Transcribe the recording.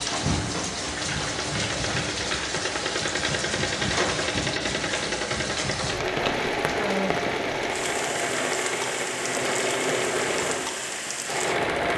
(no speech)